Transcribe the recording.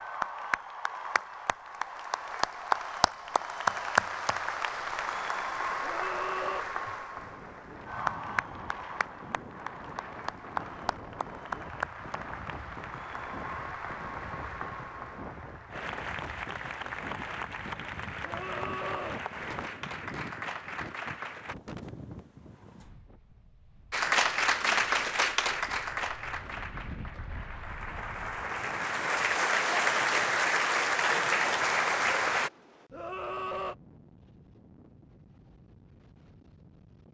(no speech)